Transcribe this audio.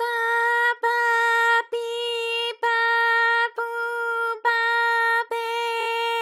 (no speech)